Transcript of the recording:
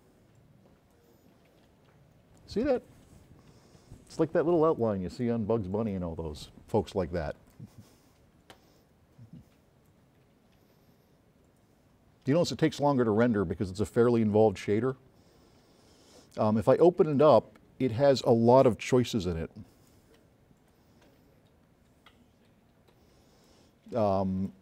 See that? It's like that little outline you see on Bugs Bunny and all those folks like that. Do you notice it takes longer to render because it's a fairly involved shader? If I open it up, it has a lot of choices in it.